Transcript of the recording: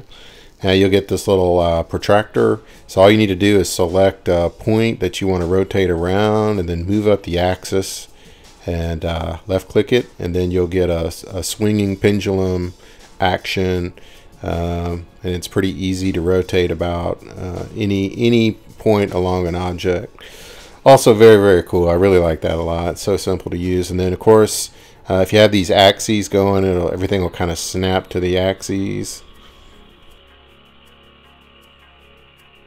Now you'll get this little protractor. So all you need to do is select a point that you want to rotate around and then move up the axis and left click it, and then you'll get a swinging pendulum action. And it's pretty easy to rotate about any point along an object. Also very, very cool. I really like that a lot. It's so simple to use. And then of course, if you have these axes going, everything will kind of snap to the axes.